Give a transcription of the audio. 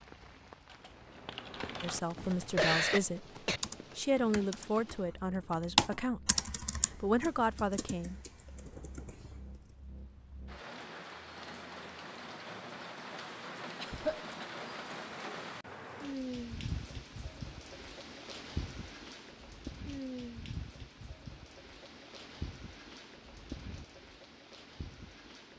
herself for Mr. Bell's visit. She had only looked forward to it on her father's account. But when her godfather came,